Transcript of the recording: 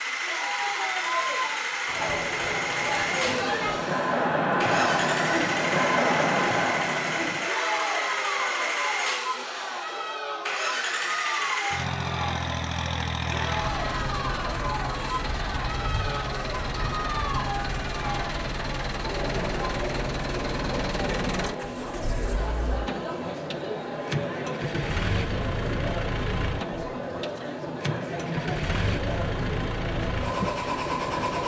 (no speech)